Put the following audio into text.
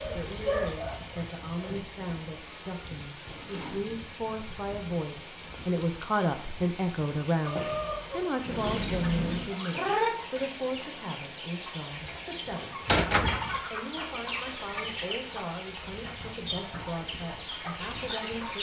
Suddenly Larry heard the ominous sound of shuffling. It was breathed forth by a voice, and it was caught up and echoed around. Then Archibald willingly submitted, for the force of habit is strong. The 7th. And you will find my father's old dog is punished with the best broadcloth, a half a dozen